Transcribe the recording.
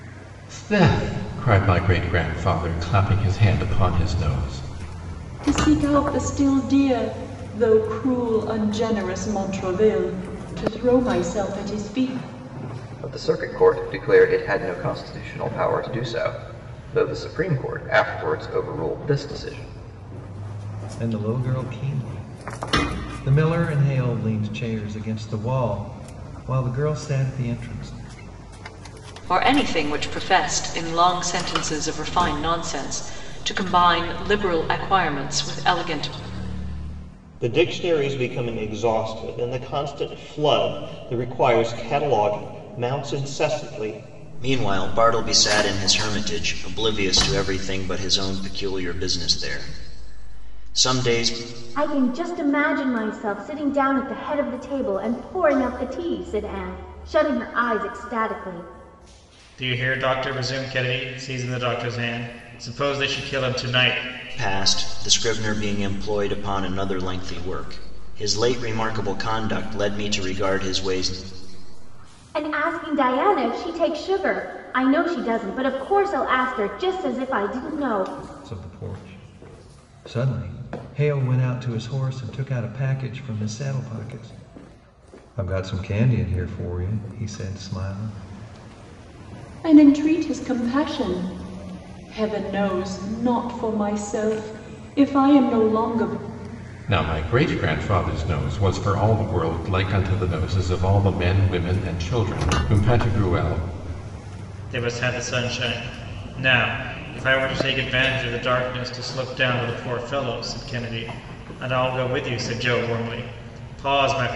"Seth!" cried my great-grandfather, clapping his hand upon his nose. "To seek out the still dear, though cruel, ungenerous Montraville, to throw myself at his feet." But the Circuit Court declared it had no constitutional power to do so, though the Supreme Court afterwards overruled this decision. And the little girl came. The miller and Hale leaned chairs against the wall, while the girl sat at the entrance. Or anything which professed, in long sentences of refined nonsense, to combine liberal acquirements with elegant. The dictionary is becoming exhausted, and the constant flood that requires cataloging mounts incessantly. Meanwhile, Bartleby sat in his hermitage, oblivious to everything but his own peculiar business there. Some days... "I can just imagine myself sitting down at the head of the table and pouring out the tea," said Anne, shutting her eyes ecstatically. "Do you hear, Doctor?" resumed Kennedy, seizing the doctor's hand. "Suppose they should kill him tonight." Passed, the scrivener being employed upon another lengthy work. His late remarkable conduct led me to regard his ways... "And asking Diana if she takes sugar. I know she doesn't, but of course I'll ask her, just as if I didn't know." Of the porch. Suddenly, Hale went out to his horse and took out a package from his saddle pockets. "I've got some candy in here for you," he said, smiling. "And entreat his compassion. Heaven knows, not for myself, if I am no longer..." Now my great-grandfather's nose was for all the world like unto the noses of all the men, women, and children whom Pantagruel... They must have the sunshine. Now, if I were to take advantage of the darkness to slip down to the poor fellow, said Kennedy. "And I'll go with you," said Joe warmly. "Pause, my